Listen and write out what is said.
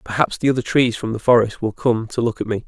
Perhaps the other trees from the forest will come to look at me.